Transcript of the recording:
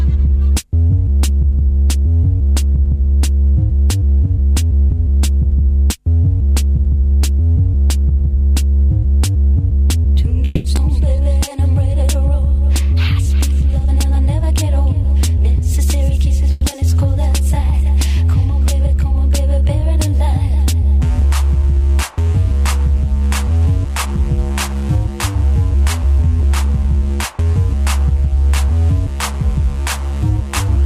(no speech)